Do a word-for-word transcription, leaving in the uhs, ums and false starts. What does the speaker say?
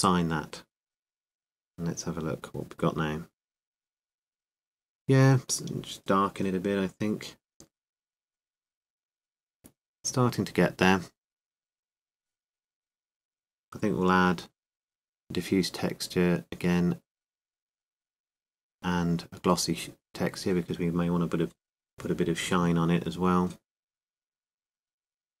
assign that. And let's have a look what we've got now. Yeah, just darken it a bit, I think. Starting to get there. I think we'll add diffuse texture again and a glossy texture because we may want to put a, put a bit of shine on it as well.